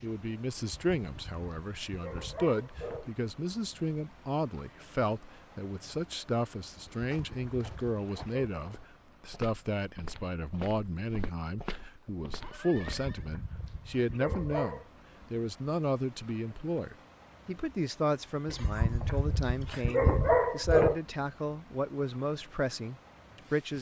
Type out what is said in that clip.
It would be Mrs. Stringham's, however, she understood, because Mrs. Stringham oddly felt that with such stuff as the strange English girl was made of, stuff that, in spite of Maud Manningham, who was full of sentiment, she had never known, there was none other to be employed. He put these thoughts from his mind until the time came and decided to tackle what was most pressing, breeches